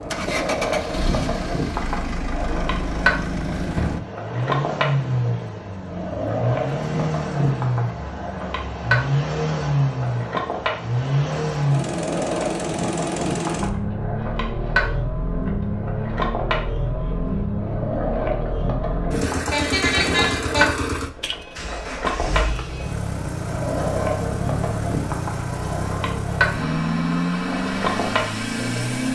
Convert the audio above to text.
(no speech)